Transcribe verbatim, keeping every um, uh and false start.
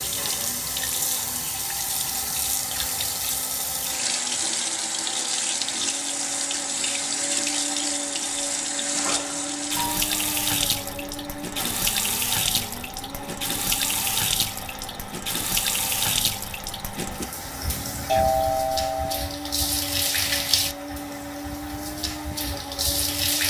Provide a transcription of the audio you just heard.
(no speech)